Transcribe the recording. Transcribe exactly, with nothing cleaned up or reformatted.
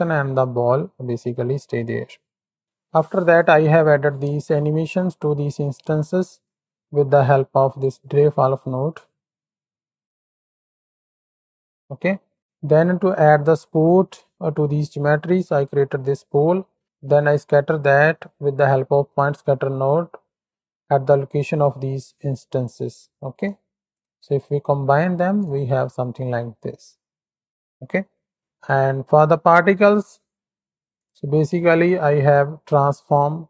and the ball, basically stay there. After that, I have added these animations to these instances with the help of this DrayFolv node. Okay. Then to add the support to these geometries, I created this pole. Then I scatter that with the help of point scatter node at the location of these instances. Okay. So if we combine them, we have something like this. Okay. And for the particles, so basically I have transform